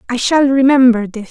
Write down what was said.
I shall remember this.